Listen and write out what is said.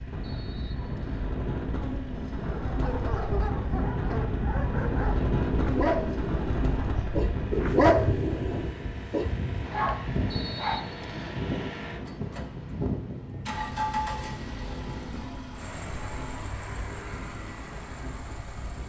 (no speech)